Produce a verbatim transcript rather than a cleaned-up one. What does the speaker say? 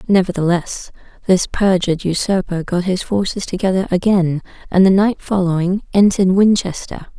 Nevertheless, this perjured usurper got his forces together again, and the night following entered Winchester.